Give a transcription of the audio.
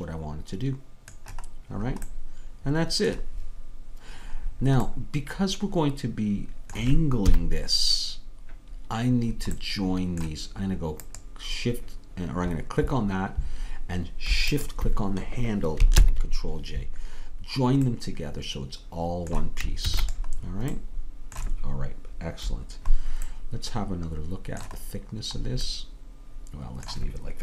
what I wanted to do. All right, and that's it. Now, because we're going to be angling this, I need to join these. I'm going to go shift, or I'm going to click on that and shift click on the handle and Control J. Join them together so it's all one piece. All right? All right, excellent. Let's have another look at the thickness of this. Well, let's leave it like that.